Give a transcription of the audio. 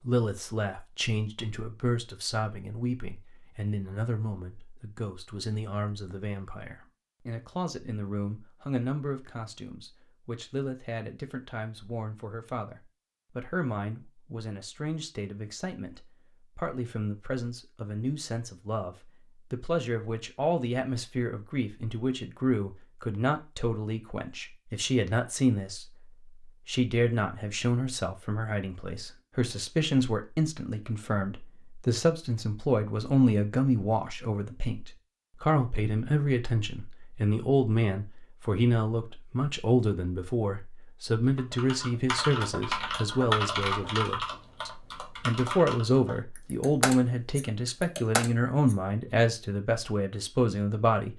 Lilith's laugh changed into a burst of sobbing and weeping, and in another moment the ghost was in the arms of the vampire. In a closet in the room hung a number of costumes, which Lilith had at different times worn for her father. But her mind was in a strange state of excitement, partly from the presence of a new sense of love, the pleasure of which all the atmosphere of grief into which it grew could not totally quench. If she had not seen this, she dared not have shown herself from her hiding place. Her suspicions were instantly confirmed. The substance employed was only a gummy wash over the paint. Carl paid him every attention, and the old man, for he now looked much older than before, submitted to receive his services as well as those of Lilith. And before it was over, the old woman had taken to speculating in her own mind as to the best way of disposing of the body,